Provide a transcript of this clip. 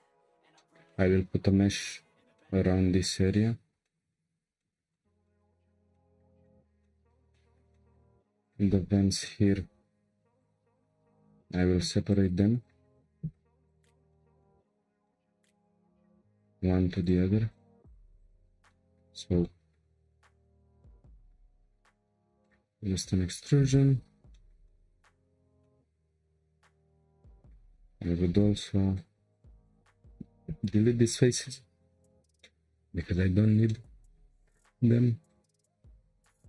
I will put a mesh around this area. The vents here, I will separate them one to the other. So just an extrusion. I would also delete these faces because I don't need them.